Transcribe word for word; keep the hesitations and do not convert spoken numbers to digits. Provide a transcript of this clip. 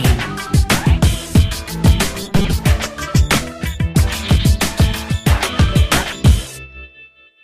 (no speech)